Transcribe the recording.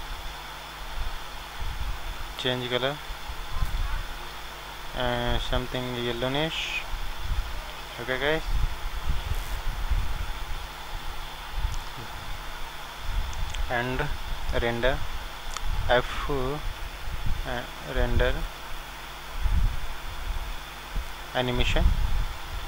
change color and something yellowish. Okay guys, and render render animation.